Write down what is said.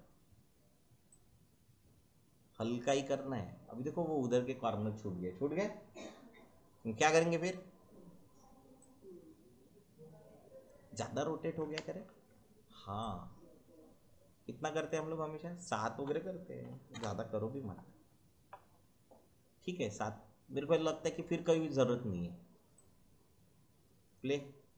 हल्का ही करना है। अभी देखो वो उधर के कॉर्नर छूट गए, क्या करेंगे फिर? ज़्यादा रोटेट हो गया करें। हाँ, कितना करते हैं हम लोग हमेशा? 7 वगैरह करते हैं, ज़्यादा करो भी मत। ठीक है, 7 मेरे को लगता है कि फिर कोई ज़रूरत नहीं है। प्ले